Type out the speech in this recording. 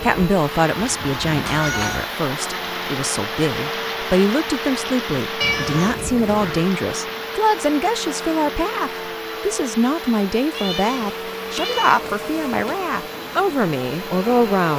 Cap'n Bill thought it must be a giant alligator at first. It was so big. But he looked at them sleepily. It did not seem at all dangerous. "Floods and gushes fill our path. This is not my day for a bath. Shut it off for fear of my wrath." "Over me, or go around.